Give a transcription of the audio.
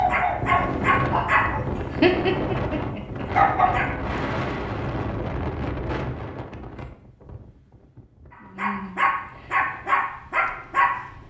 Mm.